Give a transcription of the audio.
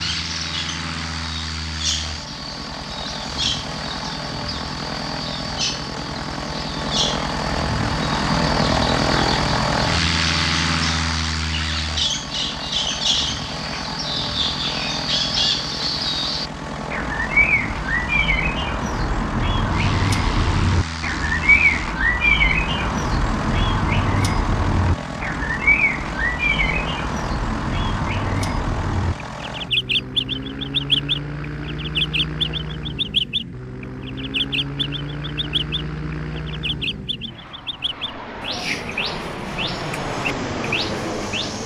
(no speech)